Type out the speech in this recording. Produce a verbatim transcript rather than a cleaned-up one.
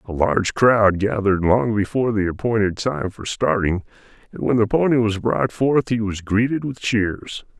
A large crowd gathered long before the appointed time for starting, and when the pony was brought forth, he was greeted with cheers.